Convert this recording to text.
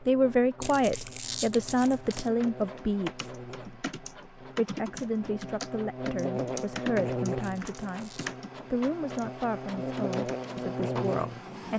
They were very quiet, yet the sound of the telling of beads, which accidentally struck the lectern, was heard from time to time. The room was not far from its own, as of this world, and